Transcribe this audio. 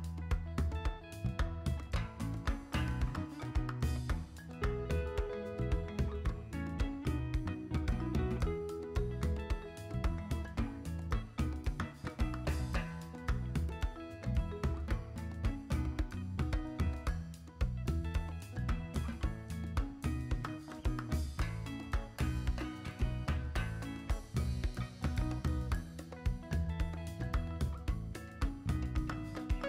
(no speech)